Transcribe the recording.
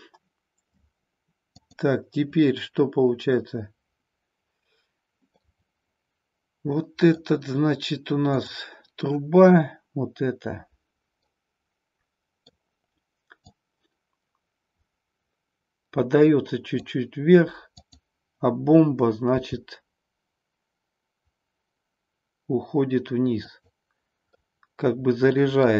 Так, теперь что получается? Вот этот, значит, у нас труба, вот это. Подается чуть-чуть вверх, а бомба, значит, уходит вниз. Как бы заряжает.